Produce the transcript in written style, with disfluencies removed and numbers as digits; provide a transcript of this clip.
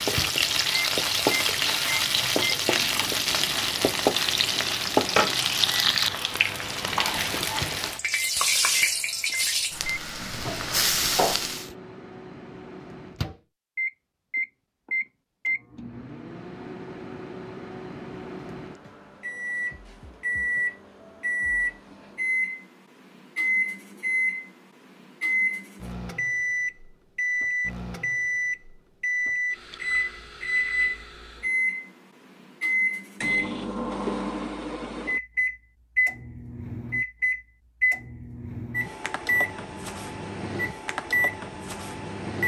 (no speech)